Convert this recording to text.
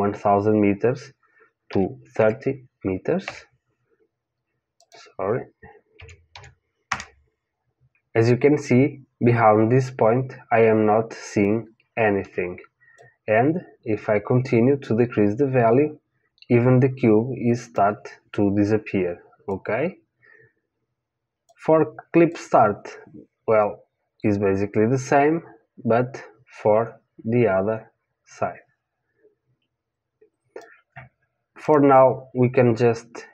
1000 meters to 30 meters. Sorry. As you can see, behind this point I am not seeing anything, and if I continue to decrease the value, even the cube is start to disappear. Okay, for clip start, well, is basically the same, but for the other side. For now we can just